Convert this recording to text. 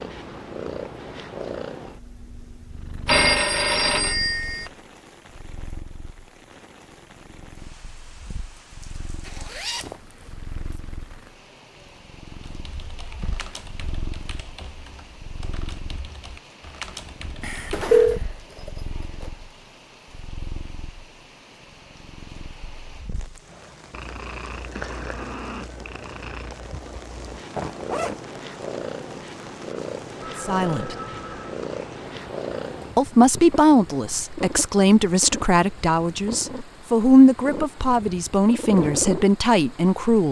Silent. Wealth must be boundless, exclaimed aristocratic dowagers, for whom the grip of poverty's bony fingers had been tight and cruel.